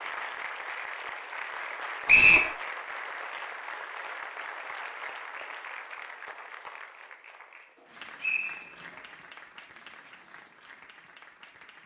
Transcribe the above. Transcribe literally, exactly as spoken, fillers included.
(no speech)